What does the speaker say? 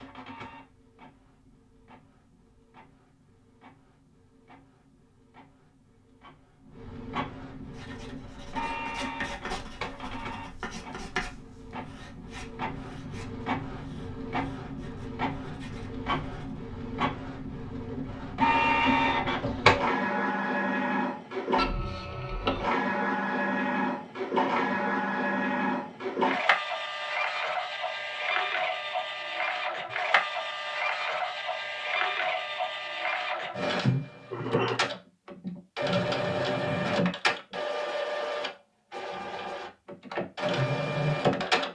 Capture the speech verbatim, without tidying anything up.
(no speech)